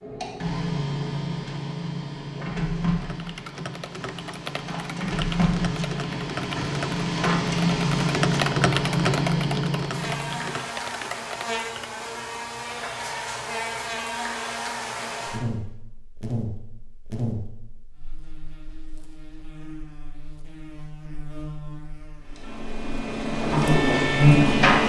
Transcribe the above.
(no speech)